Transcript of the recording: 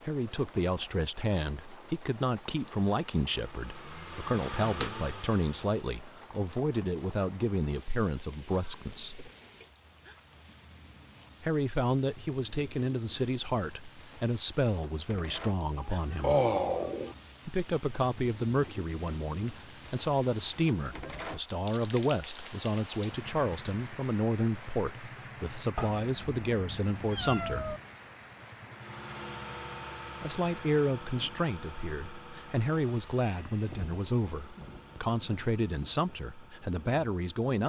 Harry took the outstretched hand. He could not keep from liking Shepherd, but Colonel Talbot, by turning slightly, avoided it without giving the appearance of brusqueness. Harry found that he was taken into the city's heart, and a spell was very strong upon him. He picked up a copy of the Mercury one morning and saw that a steamer, the Star of the West, was on its way to Charleston from a northern port with supplies for the garrison in Fort Sumter. A slight air of constraint appeared, and Harry was glad when the dinner was over. Concentrated in Sumter and the batteries going up